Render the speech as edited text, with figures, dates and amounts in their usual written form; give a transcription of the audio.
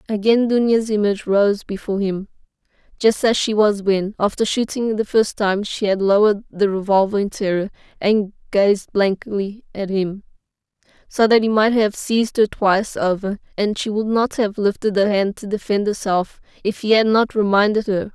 Again Dunya's image rose before him, just as she was when, after shooting the first time, she had lowered the revolver in terror and gazed blankly at him, so that he might have seized her twice over, and she would not have lifted her hand to defend herself if he had not reminded her